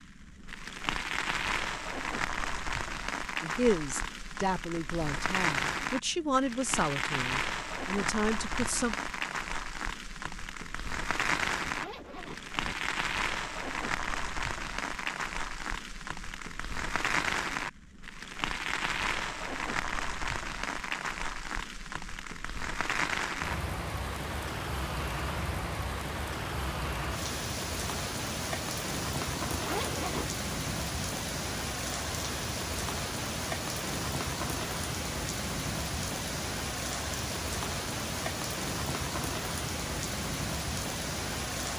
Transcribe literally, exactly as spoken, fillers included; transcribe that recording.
His dapperly gloved hand. What she wanted was solitude, and the time to put some...